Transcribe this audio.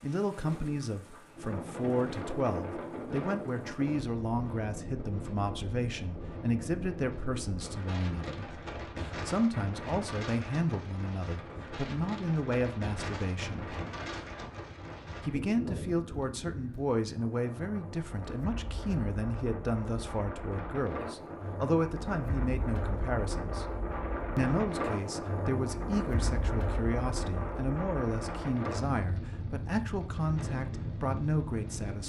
In little companies of from 4 to 12, they went where trees or long grass hid them from observation and exhibited their persons to one another. Sometimes also they handled one another, but not in the way of masturbation. He began to feel toward certain boys in a way very different and much keener than he had done thus far toward girls, although at the time he made no comparisons. In Hameau's case, there was eager sexual curiosity and a more or less keen desire, but actual contact brought no great satisfaction.